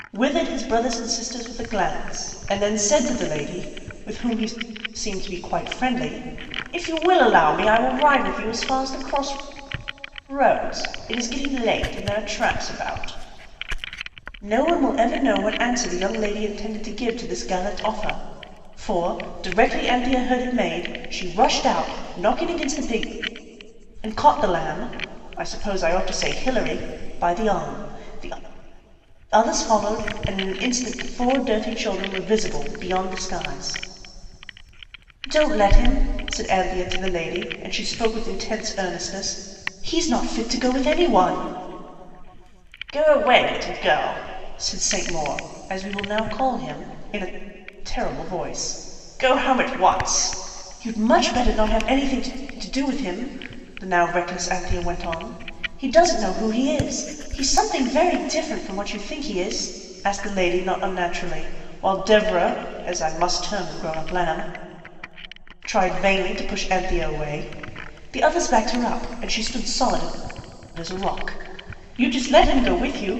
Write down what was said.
withered his brothers and sisters with a glance, and then said to the lady, with whom he seemed to be quite friendly, "If you will allow me, I will ride with you as far as the crossroads. It is getting late, and there are traps about." No one will ever know what answer the young lady intended to give to this gallant offer, for, directly Anthea heard it made, she rushed out, knocking against the pig, and caught the lamb, I suppose I ought to say Hilary, by the arm. The others followed, and in an instant the 4 dirty children were visible beyond the skies. "Don't let him," said Anthea to the lady, and she spoke with intense earnestness. "He's not fit to go with anyone." "Go away, little girl," said St. Maur, as we will now call him, in a terrible voice. "Go home at once." "You'd much better not have anything to do with him," the now reckless Anthea went on. "He doesn't know who he is. He's something very different from what you think he is," asked the lady not unnaturally, while Deborah, as I must term the grown-up lamb, tried vainly to push Anthea away. The others backed her up, and she stood solid as a rock. "You just let him go with you,